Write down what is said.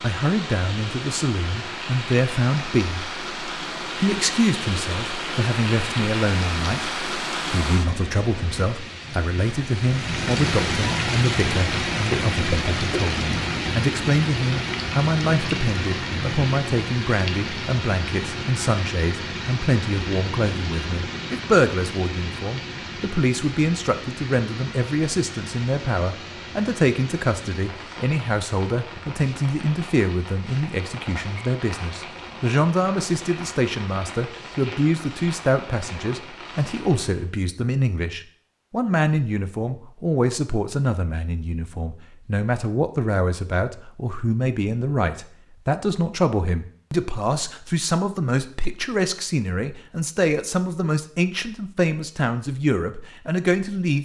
I hurried down into the saloon and there found B. He excused himself for having left me alone all night. He need not have troubled himself. I related to him all the doctor and the vicar and the other people had told me, and explained to him how my life depended upon my taking brandy and blankets and sunshades and plenty of warm clothing with me. If burglars wore uniform, the police would be instructed to render them every assistance in their power and to take into custody any householder attempting to interfere with them in the execution of their business. The gendarme assisted the station master to abuse the 2 stout passengers, and he also abused them in English. One man in uniform always supports another man in uniform, no matter what the row is about or who may be in the right. That does not trouble him. To pass through some of the most picturesque scenery and stay at some of the most ancient and famous towns of Europe, and are going to leave